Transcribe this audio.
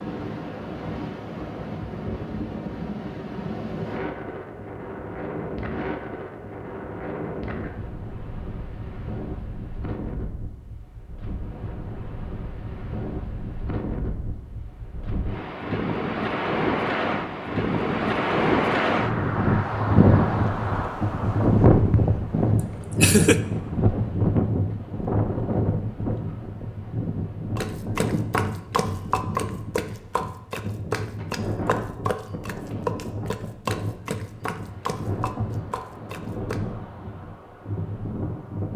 (no speech)